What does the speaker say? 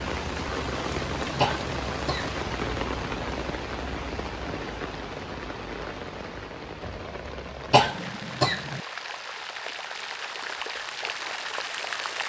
(no speech)